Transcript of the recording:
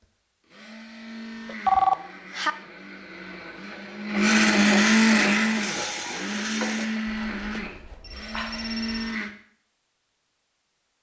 (no speech)